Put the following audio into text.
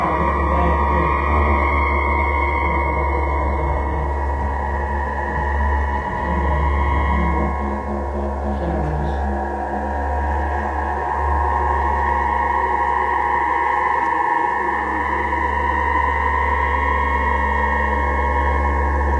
(no speech)